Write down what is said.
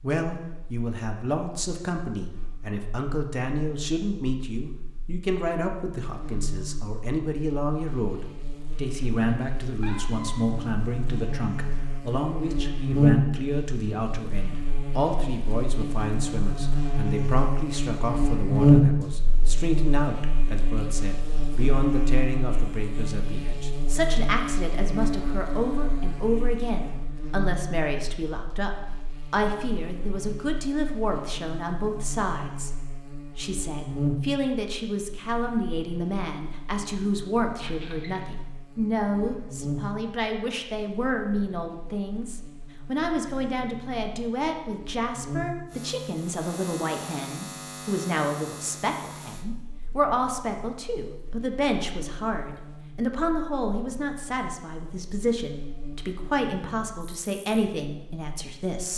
Well, you will have lots of company, and if Uncle Daniel shouldn't meet you, you can ride up with the Hopkinses or anybody along your road. Stacy ran back to the roots once more, clambering to the trunk, along which he ran clear to the outer end. All three boys were fine swimmers, and they promptly struck off for the water that was straightened out, as Bert said, beyond the tearing of the breakers at the edge. Such an accident as must occur over and over again, unless Mary is to be locked up. I fear there was a good deal of warmth shown on both sides, she said, feeling that she was calumniating the man, as to whose warmth she had heard nothing. No, said Polly, but I wish they were mean old things. When I was going down to play a duet with Jasper, the chickens of the little white hen, who is now a little speckled hen, were all speckled too, but the bench was hard, and upon the whole he was not satisfied with his position. To be quite impossible to say anything in answer to this.